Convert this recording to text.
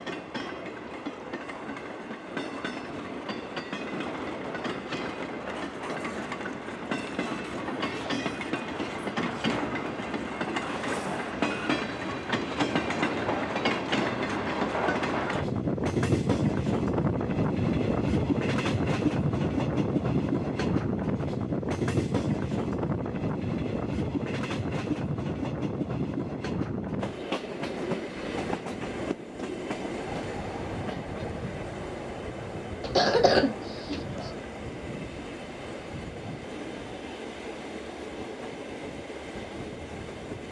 (no speech)